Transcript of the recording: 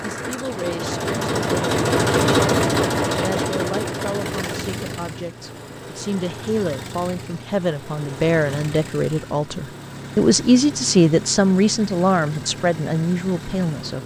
This evil rays and as their light fell upon the sacred objects, it seemed a halo falling from heaven upon the bare and undecorated altar. It was easy to see that some recent alarm had spread an unusual paleness over